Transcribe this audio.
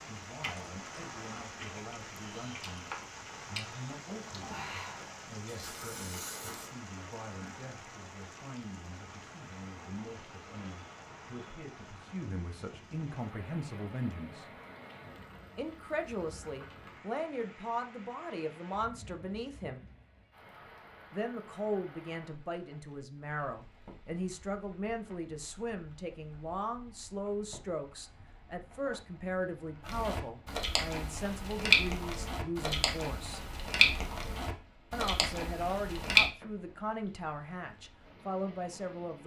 Yes, certainly, exceeding violent death was the finding of the season of the mortal enemy, who appeared to pursue them with such incomprehensible vengeance. Incredulously, Lanyard pawed the body of the monster beneath him. Then the cold began to bite into his marrow, and he struggled manfully to swim, taking long, slow strokes, at first comparatively powerful, by insensible degrees losing force. One officer had already popped through the conning tower hatch, followed by several of the